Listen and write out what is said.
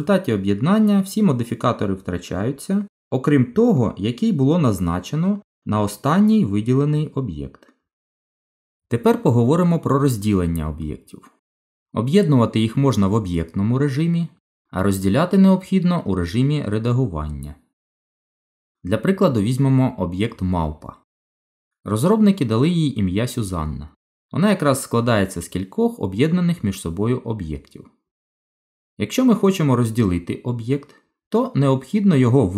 В результаті об'єднання всі модифікатори втрачаються, окрім того, який було назначено на останній виділений об'єкт. Тепер поговоримо про розділення об'єктів. Об'єднувати їх можна в об'єктному режимі, а розділяти необхідно у режимі редагування. Для прикладу візьмемо об'єкт мавпа. Розробники дали їй ім'я Сюзанна. Вона якраз складається з кількох об'єднаних між собою об'єктів. Якщо ми хочемо розділити об'єкт, то необхідно його